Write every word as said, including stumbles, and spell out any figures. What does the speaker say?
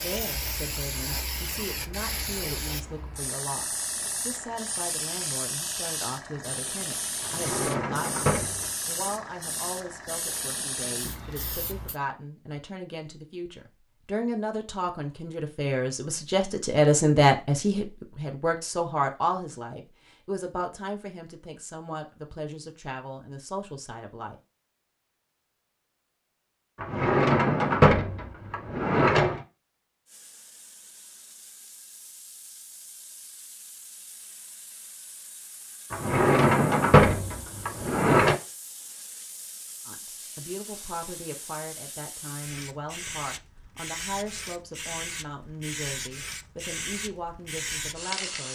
There, said Birdman. You see, it's not here that means look for your lock. This satisfied the landlord, and he started off to his other tenants. I had told not here. And while I have always felt it for a few days, it is quickly forgotten, and I turn again to the future. During another talk on kindred affairs, it was suggested to Edison that, as he had, had worked so hard all his life, it was about time for him to think somewhat of the pleasures of travel and the social side of life. A beautiful property acquired at that time in Llewellyn Park on the higher slopes of Orange Mountain, New Jersey, within easy walking distance of a laboratory